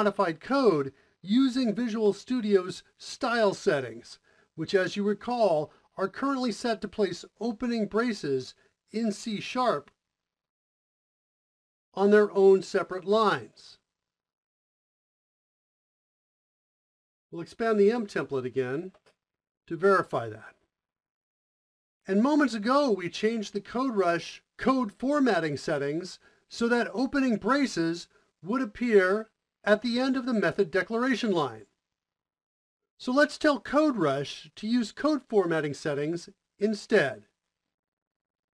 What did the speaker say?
modified code using Visual Studio's style settings, which, as you recall, are currently set to place opening braces in C# on their own separate lines. We'll expand the M template again to verify that. And moments ago, we changed the CodeRush code formatting settings so that opening braces would appear at the end of the method declaration line. So let's tell CodeRush to use code formatting settings instead.